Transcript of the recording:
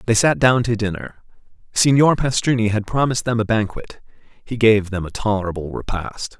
They sat down to dinner. Signor Pastrini had promised them a banquet. He gave them a tolerable repast.